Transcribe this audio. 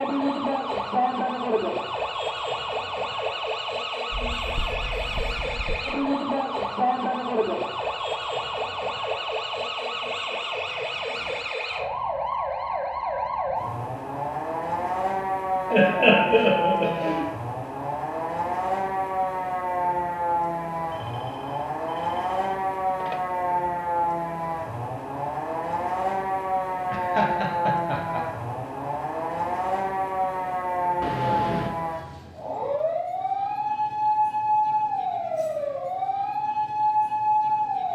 (no speech)